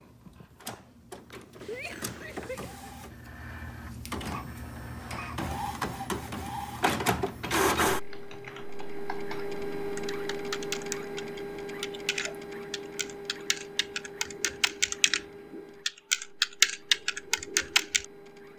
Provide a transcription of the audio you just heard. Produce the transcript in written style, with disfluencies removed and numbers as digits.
(no speech)